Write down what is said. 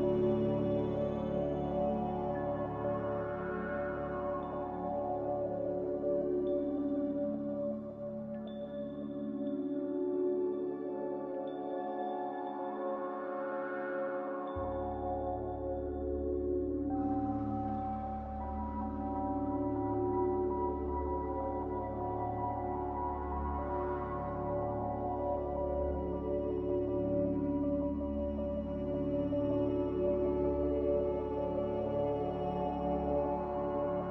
(no speech)